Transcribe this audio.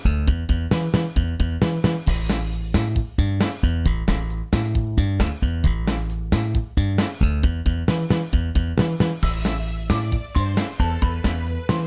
(no speech)